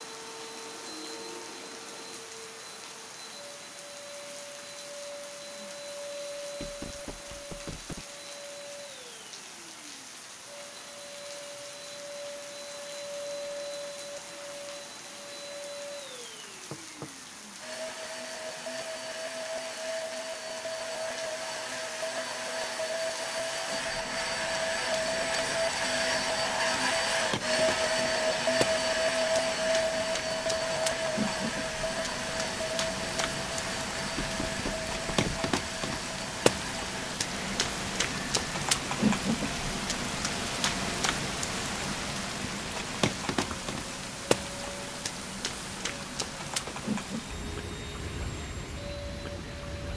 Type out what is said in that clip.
(no speech)